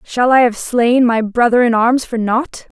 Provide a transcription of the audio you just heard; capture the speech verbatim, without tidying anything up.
Shall I have slain my brother in arms for naught?